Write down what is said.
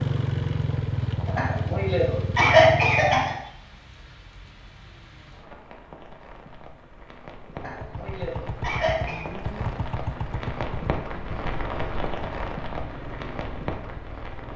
Spoiler. Spoiler.